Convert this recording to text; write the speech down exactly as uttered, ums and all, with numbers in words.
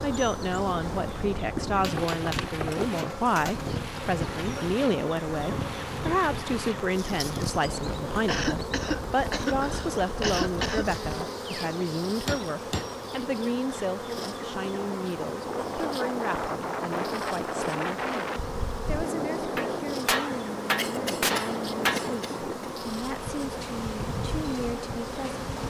I don't know on what pretext Osborne left the room, or why. Presently, Amelia went away, perhaps to superintend the slicing of the pineapple, but Ross was left alone with Rebecca, who had resumed her work, and the green silk and shining needles quivering rapidly under her white slender hand. There was an earthquake here in England when I was lying in sleep, and that seems to me too near to be pleasant.